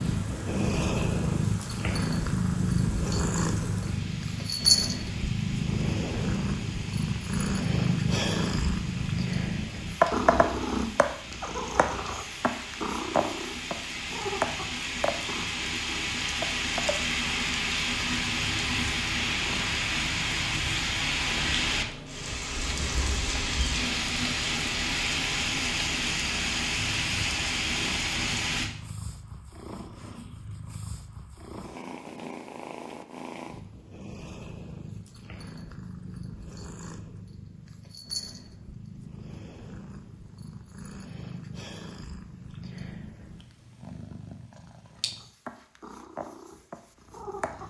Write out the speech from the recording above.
(no speech)